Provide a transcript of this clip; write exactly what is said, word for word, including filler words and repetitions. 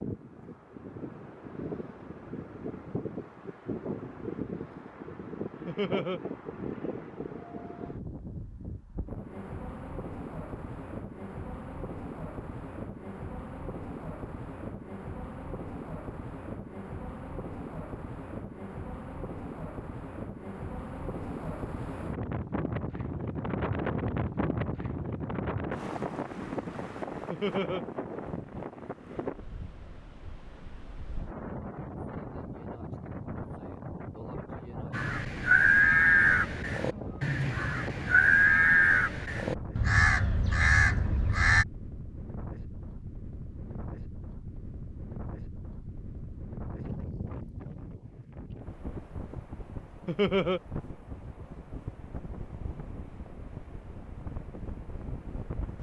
(no speech)